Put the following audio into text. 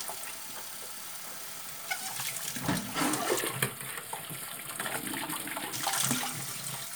(no speech)